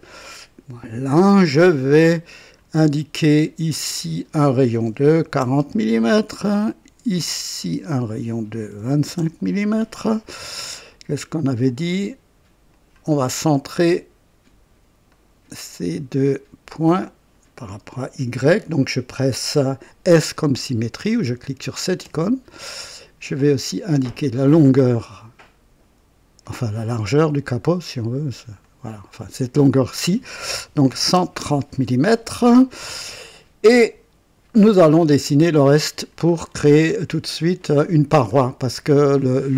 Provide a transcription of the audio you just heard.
Voilà, je vais indiquer ici un rayon de 40 mm, ici un rayon de 25 mm. Qu'est-ce qu'on avait dit? On va centrer ces deux points par rapport à Y, donc je presse S comme symétrie, ou je clique sur cette icône. Je vais aussi indiquer la longueur, enfin la largeur du capot, si on veut, voilà, enfin cette longueur-ci, donc 130 mm, et nous allons dessiner le reste pour créer tout de suite une paroi, parce que